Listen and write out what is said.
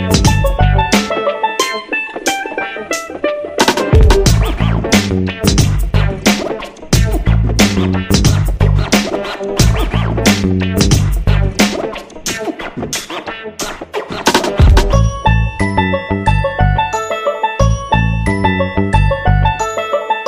(no speech)